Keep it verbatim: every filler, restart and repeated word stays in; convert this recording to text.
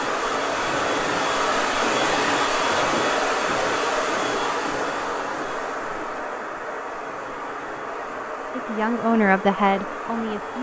It's a young owner of the head, only a few